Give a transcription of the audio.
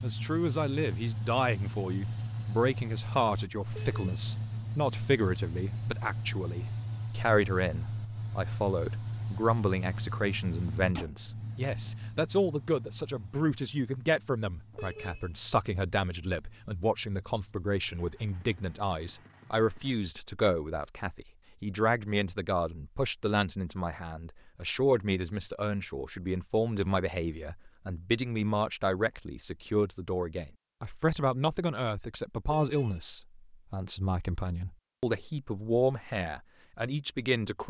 As true as I live, he's dying for you, breaking his heart at your fickleness. Not figuratively, but actually." Carried her in. I followed, grumbling execrations and vengeance. "Yes, that's all the good that such a brute as you can get from them," cried Catherine, sucking her damaged lip and watching the conflagration with indignant eyes. I refused to go without Cathy. He dragged me into the garden, pushed the lantern into my hand, assured me that Mr. Earnshaw should be informed of my behaviour, and bidding me march directly, secured the door again. "I fret about nothing on earth except papa's illness," answered my companion. Pulled a heap of warm hair, and each began to